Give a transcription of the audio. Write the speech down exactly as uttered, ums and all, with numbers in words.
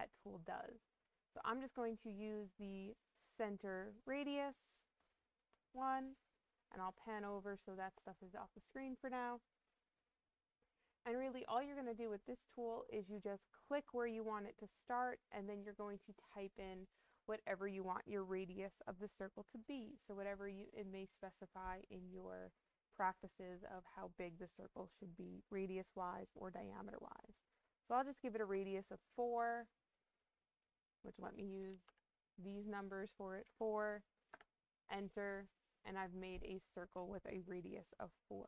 that tool does. So I'm just going to use the center radius one, and I'll pan over so that stuff is off the screen for now. And really all you're going to do with this tool is you just click where you want it to start, and then you're going to type in whatever you want your radius of the circle to be. So whatever you it may specify in your practices of how big the circle should be radius wise or diameter wise. So I'll just give it a radius of four, which let me use these numbers for it. Four, enter, and I've made a circle with a radius of four.